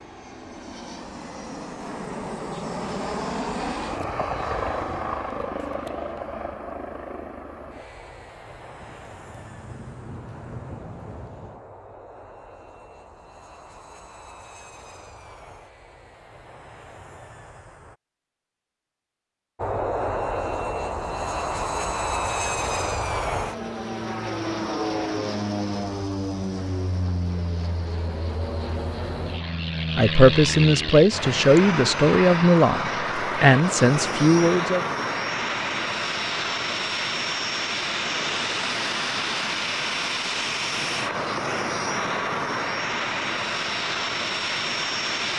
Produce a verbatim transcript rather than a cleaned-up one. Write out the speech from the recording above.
I purpose in this place to show you the story of Mulan, and since few words of...